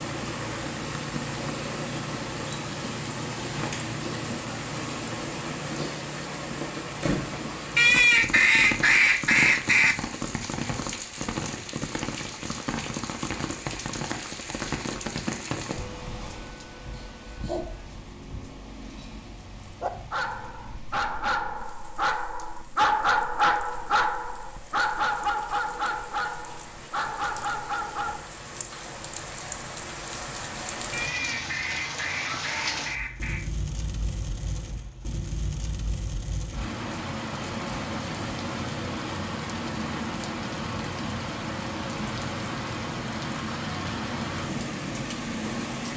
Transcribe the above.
(no speech)